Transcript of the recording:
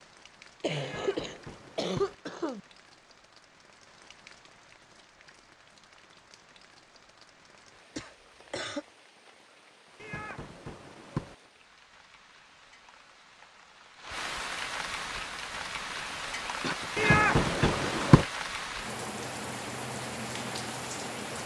(no speech)